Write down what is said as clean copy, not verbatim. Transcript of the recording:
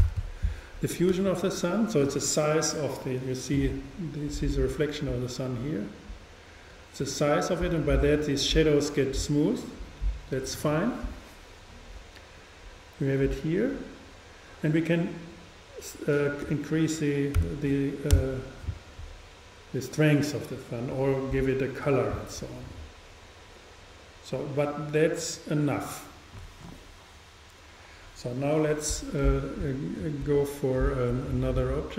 diffusion of the sun. So it's the size of the, you see, this is a reflection of the sun here. It's the size of it, and by that these shadows get smooth. That's fine. We have it here, and we can increase the strength of the sun, or give it a color and so on. So, but that's enough. So now let's go for another object.